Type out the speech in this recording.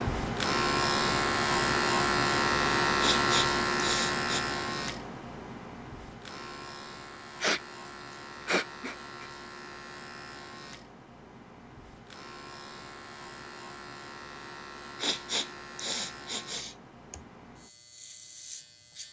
(no speech)